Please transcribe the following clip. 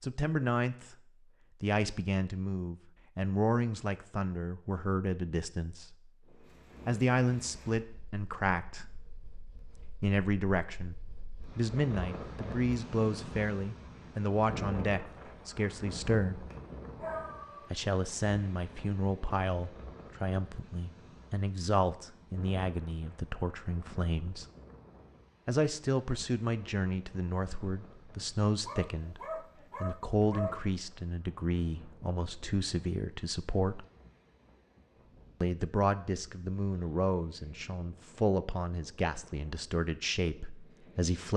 September 9th, the ice began to move, and roarings like thunder were heard at a distance, as the island split and cracked in every direction. It is midnight, the breeze blows fairly, and the watch on deck scarcely stir. I shall ascend my funeral pile triumphantly, and exult in the agony of the torturing flames. As I still pursued my journey to the northward, the snows thickened, and the cold increased in a degree almost too severe to support. The broad disk of the moon arose and shone full upon his ghastly and distorted shape as he fled